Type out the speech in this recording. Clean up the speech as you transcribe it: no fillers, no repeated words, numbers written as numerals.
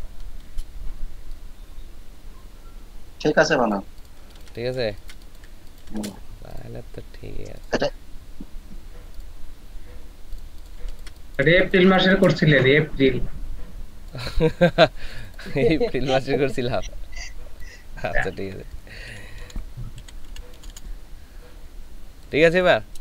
ঠিক আছে বানাও ঠিক আছে তাহলে তো ঠিক আছে এপ্রিল মাসে করছিলেন এপ্রিল মাসে করছিলাম আচ্ছা ঠিক আছে এবার